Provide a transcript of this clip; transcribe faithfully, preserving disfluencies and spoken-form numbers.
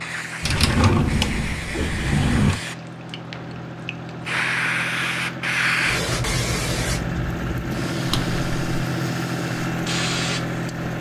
(no speech)